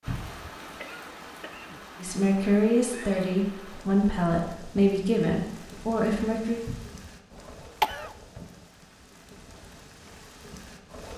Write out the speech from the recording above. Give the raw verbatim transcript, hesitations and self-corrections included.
If mercury is thirty, one pellet may be given, or if mercury